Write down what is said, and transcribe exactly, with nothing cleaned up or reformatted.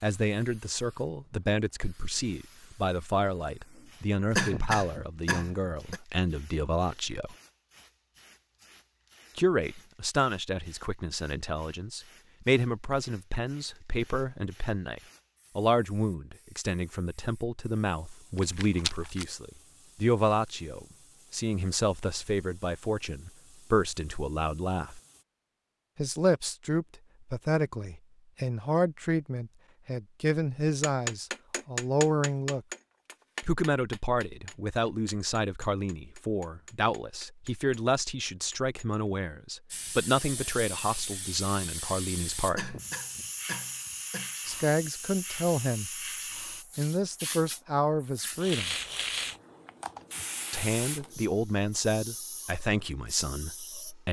As they entered the circle, the bandits could perceive, by the firelight, the unearthly pallor of the young girl and of Diavolaccio. Curate, astonished at his quickness and intelligence, made him a present of pens, paper, and a penknife. A large wound, extending from the temple to the mouth, was bleeding profusely. Diavolaccio, seeing himself thus favored by fortune, burst into a loud laugh. His lips drooped pathetically, and hard treatment had given his eyes a lowering look. Cucumetto departed, without losing sight of Carlini, for, doubtless, he feared lest he should strike him unawares, but nothing betrayed a hostile design on Carlini's part. Skaggs couldn't tell him, in this the first hour of his freedom. Hand, the old man said, "I thank you, my son.